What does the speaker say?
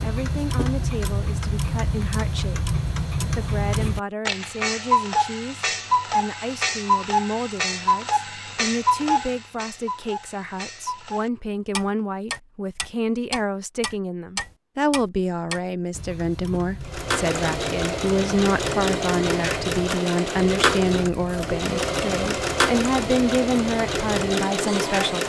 Everything on the table is to be cut in heart shape. The bread and butter and sandwiches and cheese, and the ice cream will be molded in hearts. And the 2 big frosted cakes are hearts, 1 pink and 1 white, with candy arrows sticking in them. "That will be all right, Mr. Ventimore," said Ratkin, who was not far gone enough to be beyond understanding or obeying, and had been given her at parting by some special